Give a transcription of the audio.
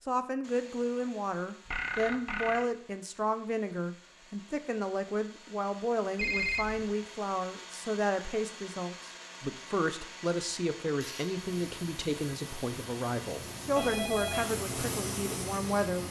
Soften good glue in water, then boil it in strong vinegar and thicken the liquid while boiling with fine wheat flour so that a paste results. But first, let us see if there is anything that can be taken as a point of arrival. Children who are covered with prickly heat in warm weather